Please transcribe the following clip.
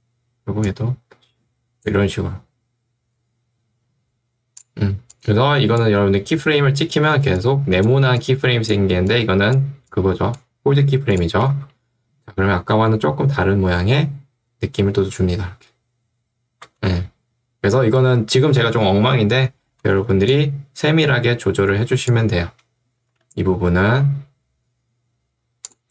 요거에도 이런 식으로. 그래서 이거는 여러분들 키프레임을 찍히면 계속 네모난 키프레임이 생기는데 이거는 그거죠. 홀드 키프레임이죠. 자, 그러면 아까와는 조금 다른 모양의 느낌을 또 줍니다. 이렇게. 그래서 이거는 지금 제가 좀 엉망인데 여러분들이 세밀하게 조절을 해주시면 돼요. 이 부분은